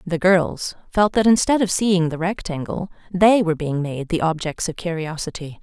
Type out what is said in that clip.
The girls felt that instead of seeing the rectangle, they were being made the objects of curiosity.